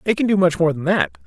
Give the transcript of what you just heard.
It can do much more than that.